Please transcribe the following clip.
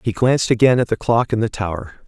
He glanced again at the clock in the tower.